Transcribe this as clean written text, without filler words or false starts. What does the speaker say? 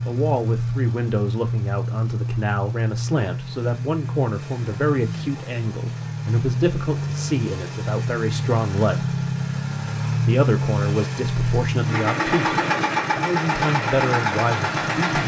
A wall with 3 windows looking out onto the canal ran aslant so that one corner formed a very acute angle, and it was difficult to see in it without very strong light. The other corner was disproportionately obtuse, 1,000 times better and wiser,